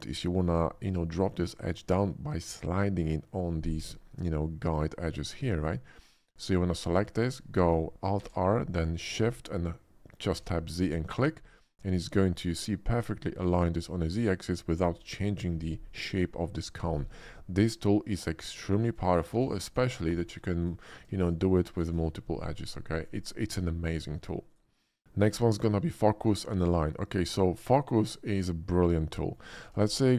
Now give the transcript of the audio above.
is you wanna, you know, drop this edge down by sliding it on these, you know, guide edges here, right? So you wanna select this, go Alt-R, then Shift, and just tap Z and click, and it's going to, see, perfectly align this on a Z-axis without changing the shape of this cone. This tool is extremely powerful, especially that you can, you know, do it with multiple edges, okay? It's an amazing tool. Next one's gonna be Focus and Align. Okay, so Focus is a brilliant tool. Let's say